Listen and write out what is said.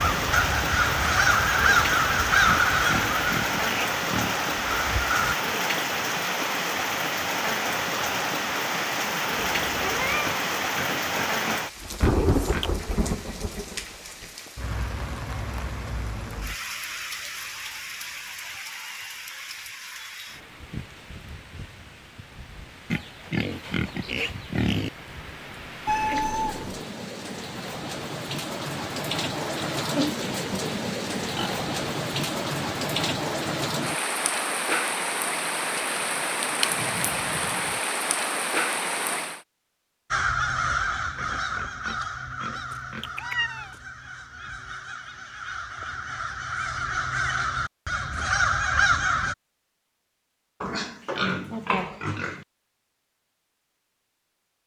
(no speech)